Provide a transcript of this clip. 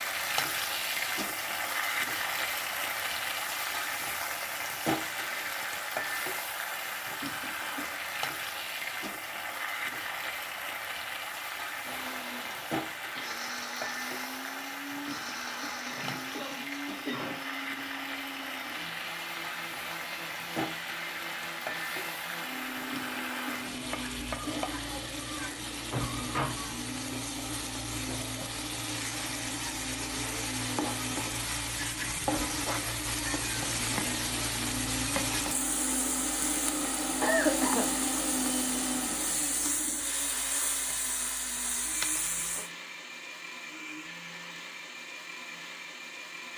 (no speech)